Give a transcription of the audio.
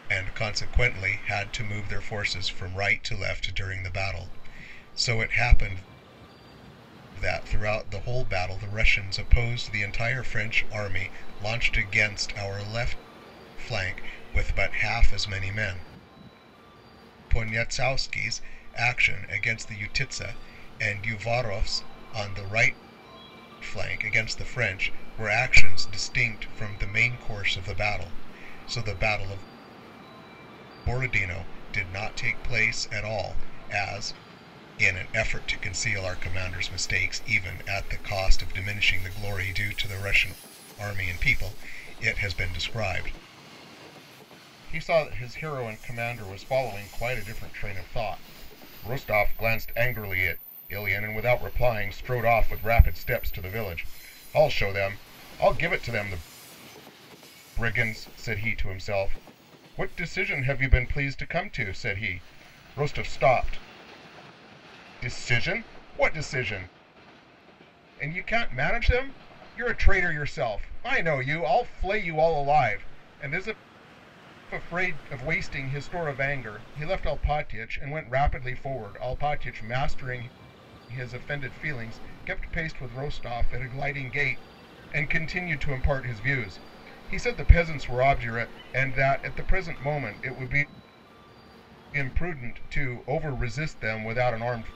and consequently had to move their forces from right to left during the battle. So it happened that throughout the whole battle the Russians opposed the entire French army launched against our left flank with but half as many men. Poniatowski's action against the Utitsa and Uvarov's on the right flank against the French were actions distinct from the main course of the battle, so the Battle of Borodino did not take place at all, as, in an effort to conceal our commander's mistakes even at the cost of diminishing the glory due to the Russian army and people, it has been described. He saw that his hero and commander was following quite a different train of thought. Rostov glanced angrily at Ilyín and without replying strode off with rapid steps to the village. "I'll show them. I'll give it to them, the brigands," said he to himself. "What decision have you been pleased to come to?" said he. Rostov stopped. "Decision? What decision? And you can't manage them? You're a traitor yourself. I know you. I'll flay you all alive." And as if afraid of wasting his store of anger, he left Alpátych and went rapidly forward. Alpátych, mastering his offended feelings, kept pace with Rostov at a gliding gait and continued to impart his views. He said the peasants were obdurate and that at the present moment it would be imprudent to over-resist them without an armed